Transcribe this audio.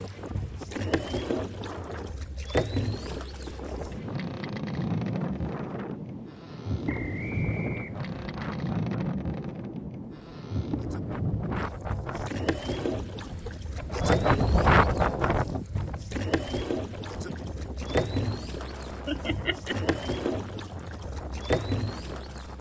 (no speech)